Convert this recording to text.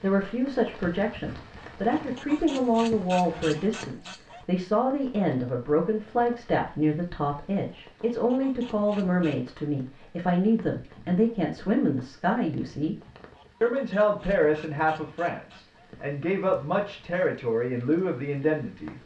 There were few such projections, but after creeping along the wall for a distance, they saw the end of a broken flagstaff near the top edge. "It's only to call the mermaids to me, if I need them, and they can't swim in the sky, you see." The Germans held Paris and half of France, and gave up much territory in lieu of the indemnity.